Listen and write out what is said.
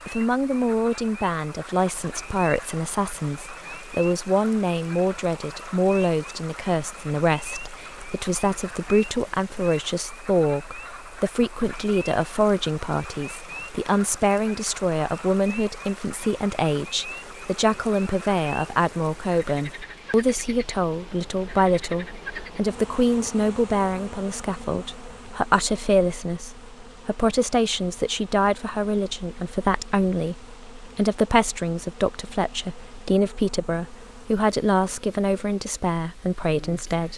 Among the marauding band of licensed pirates and assassins, there was one name more dreaded, more loathed and accursed than the rest. It was that of the brutal and ferocious Thorg, the frequent leader of foraging parties, the unsparing destroyer of womanhood, infancy and age, the jackal and purveyor of Admiral Coburn. All this he had told, little by little, and of the Queen's noble bearing upon the scaffold, her utter fearlessness, her protestations that she died for her religion and for that only, and of the pesterings of Dr. Fletcher, Dean of Peterborough, who had at last given over in despair and prayed instead.